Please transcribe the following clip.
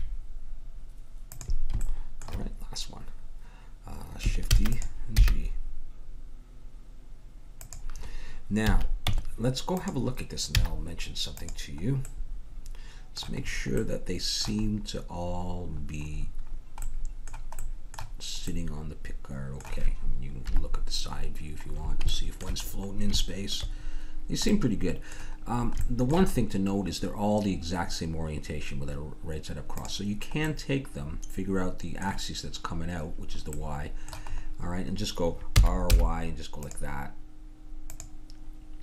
All right, last one. Shift-D and G. Now, let's go have a look at this, and then I'll mention something to you. Let's make sure that they seem to all be sitting on the pickguard. Okay, I mean, you can look at the side view if you want to see if one's floating in space. They seem pretty good. The one thing to note is they're all the exact same orientation with a right side up cross. So you can take them, figure out the axis that's coming out, which is the Y, all right, and just go R, Y, and just go like that.